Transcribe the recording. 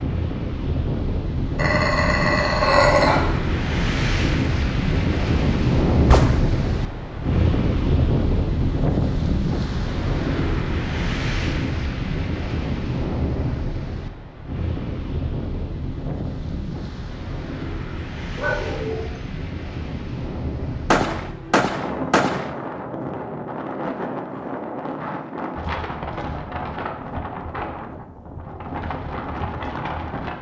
(no speech)